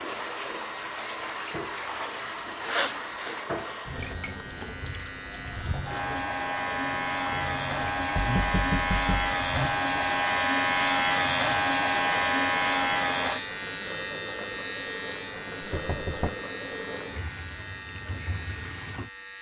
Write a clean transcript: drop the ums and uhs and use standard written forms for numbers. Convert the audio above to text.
(no speech)